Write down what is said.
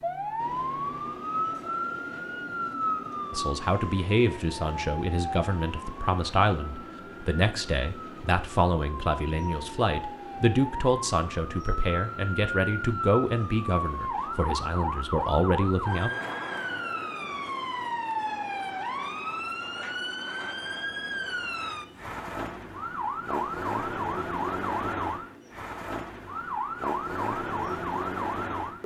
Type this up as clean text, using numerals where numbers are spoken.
How to behave to Sancho in his government of the Promised Island. The next day, that following Clavileño's flight, the Duke told Sancho to prepare and get ready to go and be governor, for his islanders were already looking out.